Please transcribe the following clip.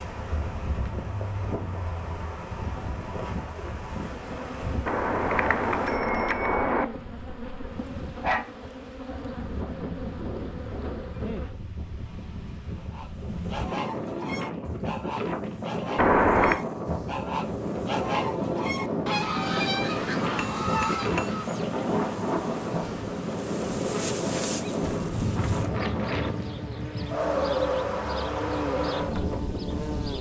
(no speech)